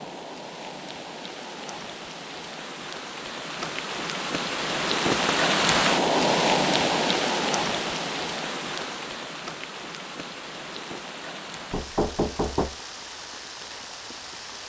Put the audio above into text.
(no speech)